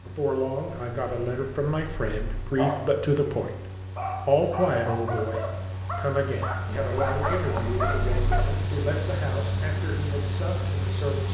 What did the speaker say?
Before long, I got a letter from my friend, brief but to the point. All quiet, old boy. Come again. We had a long interview with the man who left the house after he had supped in the servant's